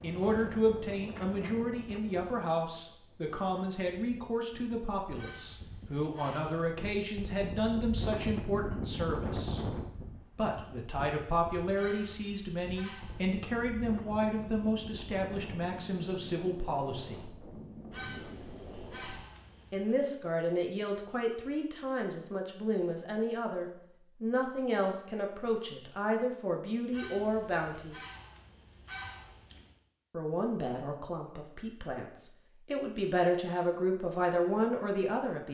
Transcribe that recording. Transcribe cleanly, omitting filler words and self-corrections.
In order to obtain a majority in the upper house, the Commons had recourse to the populace, who on other occasions had done them such important service. But the tide of popularity seized many, and carried them wide of the most established maxims of civil policy. In this garden it yields quite 3 times as much bloom as any other. Nothing else can approach it either for beauty or bounty. For one bed or clump of peat plants, it would be better to have a group of either one or the other of